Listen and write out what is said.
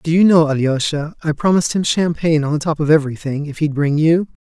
Do you know, Alyosha, I promised him champagne on the top of everything if he'd bring you?